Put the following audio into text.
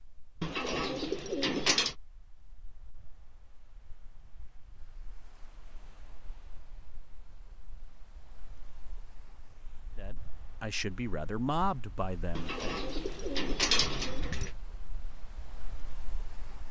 That I should be rather mobbed by them.